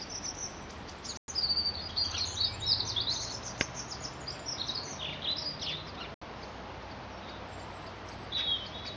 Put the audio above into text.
(no speech)